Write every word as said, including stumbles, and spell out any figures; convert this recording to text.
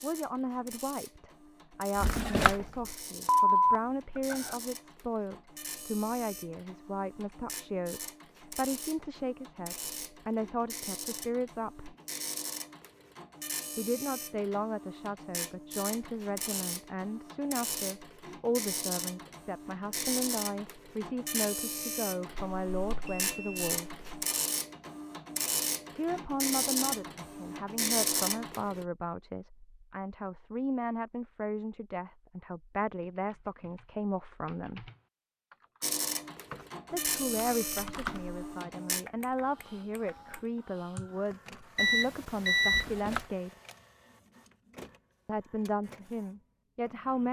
Was your honour have it wiped? I asked him very softly, for the brown appearance of it spoiled, to my idea, his white mustachios, but he seemed to shake his head, and I thought it kept his spirits up. He did not stay long at the chateau, but joined his regiment, and, soon after, all the servants, except my husband and I, received notice to go, for my lord went to the wars. Hereupon mother nodded at him, having heard from her father about it, and how three men had been frozen to death, and how badly their stockings came off from them. "This cool air refreshes me," replied Emily, "and I love to hear it creep along the woods, and to look upon this dusty landscape." That had been done to him, yet how many